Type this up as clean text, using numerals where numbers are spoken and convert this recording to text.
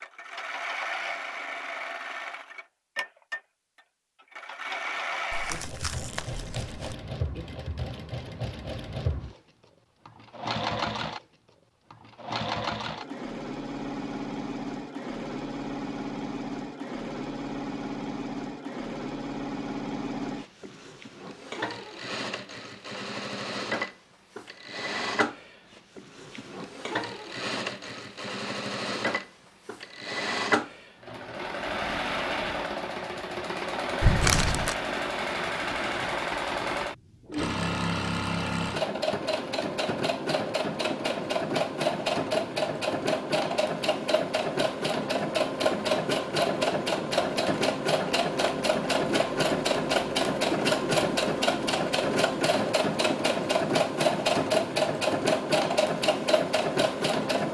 (no speech)